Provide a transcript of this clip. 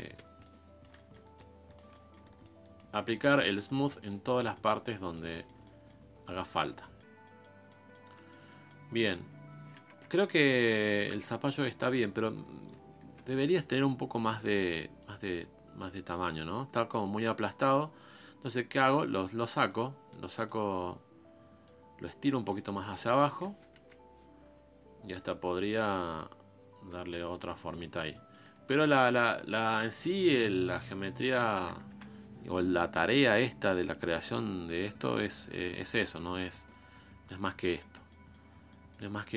aplicar el smooth en todas las partes donde haga falta. Bien, creo que el zapallo está bien, pero deberías tener un poco más de tamaño, ¿no? Está como muy aplastado. Entonces, ¿qué hago? Lo saco, lo estiro un poquito más hacia abajo. Y hasta podría darle otra formita ahí. Pero en sí, la geometría o la tarea esta de la creación de esto es eso, no es más que esto. No es más que